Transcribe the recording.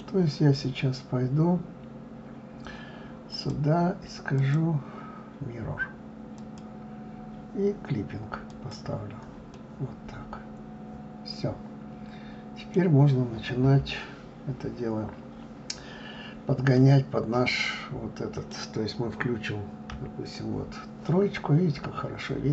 То есть я сейчас пойду сюда и скажу Mirror. И клиппинг поставлю. Вот так. Все. Теперь можно начинать это дело подгонять под наш вот этот. То есть мы включим, допустим, вот троечку. Видите, как хорошо видно.